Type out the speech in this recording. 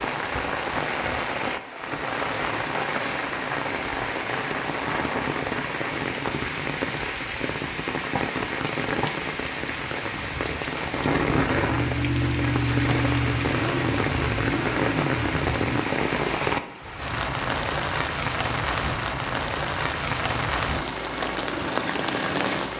(no speech)